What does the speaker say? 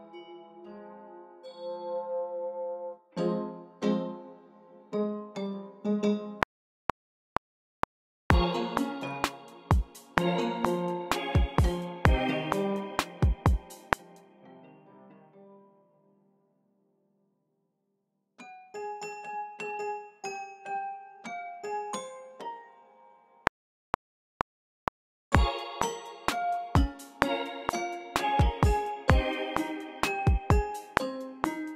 (no speech)